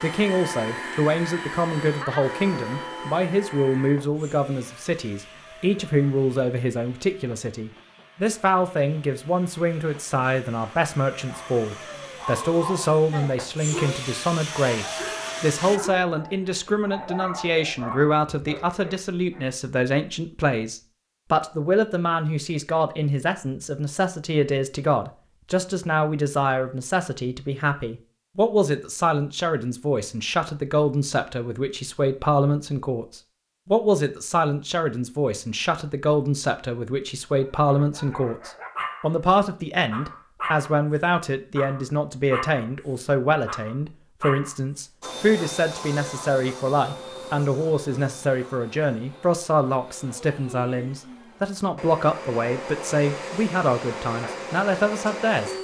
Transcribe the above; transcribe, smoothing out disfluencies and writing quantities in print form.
The king also, who aims at the common good of the whole kingdom, by his rule moves all the governors of cities, each of whom rules over his own particular city. This foul thing gives one swing to its scythe and our best merchants fall. Their stores are sold and they slink into dishonoured graves. This wholesale and indiscriminate denunciation grew out of the utter dissoluteness of those ancient plays. But the will of the man who sees God in his essence of necessity adheres to God, just as now we desire of necessity to be happy. What was it that silenced Sheridan's voice and shattered the golden sceptre with which he swayed parliaments and courts? What was it that silenced Sheridan's voice and shattered the golden sceptre with which he swayed parliaments and courts? On the part of the end, as when without it the end is not to be attained or so well attained. For instance, food is said to be necessary for life, and a horse is necessary for a journey, frosts our locks and stiffens our limbs. Let us not block up the way, but say, we had our good times, now let others have theirs.